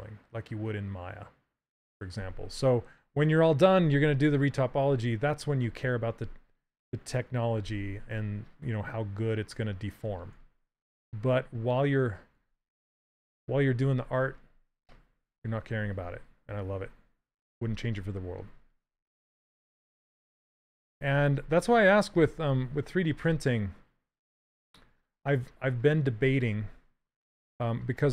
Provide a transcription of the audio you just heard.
like you would in Maya, for example. So when you're all done, you're going to do the retopology. That's when you care about the technology and, you know, how good it's going to deform. But while you're doing the art, you're not caring about it, and I love it. Wouldn't change it for the world. And that's why I ask with 3D printing. I've been debating because